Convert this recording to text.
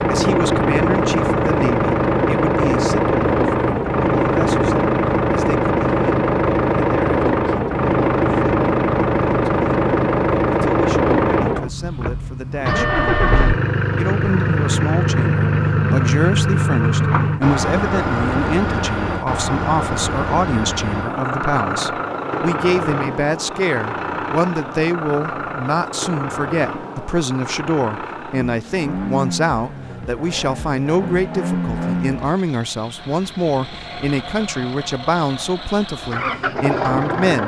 As he was Commander-in-Chief of the Navy, it would be a simple matter for him to rule the vessels out as they could be hidden, and thereafter keep until we should be ready to assemble it for the dash. It opened into a small chamber, luxuriously furnished, and was evidently an antechamber off some office or audience chamber of the palace. We gave them a bad scare, one that they will not soon forget, the prison of Shador, and I think, once out, that we shall find no great difficulty in arming ourselves once more in a country which abounds so plentifully in armed men.